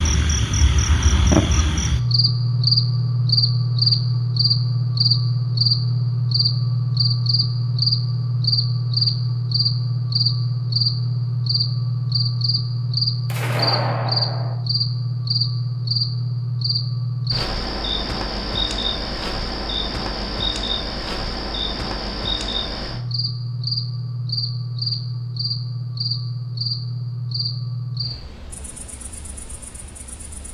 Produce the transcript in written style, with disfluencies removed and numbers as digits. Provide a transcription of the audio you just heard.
(no speech)